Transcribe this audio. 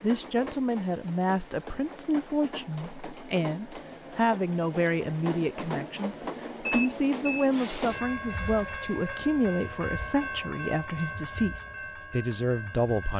This gentleman had amassed a princely fortune, and, having no very immediate connections, conceived the whim of suffering his wealth to accumulate for a century after his decease. They deserve double punishment.